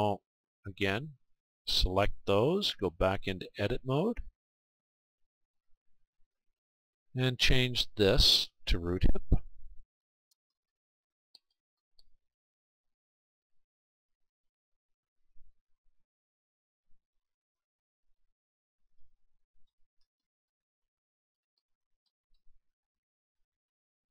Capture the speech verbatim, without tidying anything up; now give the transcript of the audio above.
again, select those, go back into edit mode, and change this to root hip.